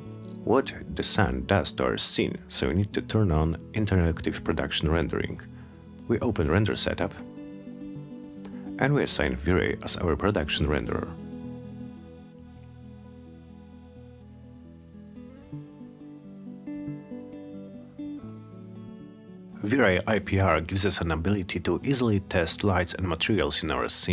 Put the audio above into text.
what the sun, dust or scene, so we need to turn on interactive production rendering. We open render setup and we assign V-Ray as our production renderer. V-Ray IPR gives us an ability to easily test lights and materials in our scene.